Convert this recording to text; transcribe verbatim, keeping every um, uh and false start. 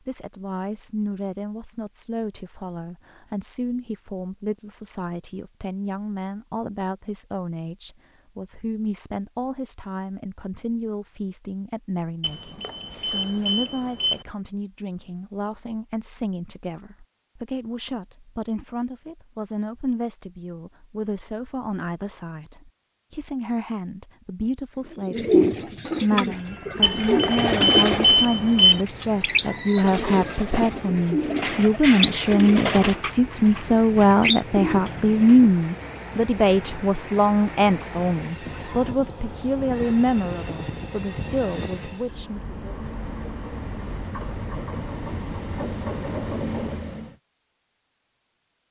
This advice Noureddin was not slow to follow, and soon he formed a little society of ten young men all about his own age, with whom he spent all his time in continual feasting and merrymaking. Till near midnight they continued drinking, laughing, and singing together. The gate was shut, but in front of it was an open vestibule with a sofa on either side. Kissing her hand, the beautiful slave said, "Madam, I do not know how you find me in this dress that you have had prepared for me. Your women assure me that it suits me so well that they hardly knew me." The debate was long and stormy, but was peculiarly memorable for the skill with which Missus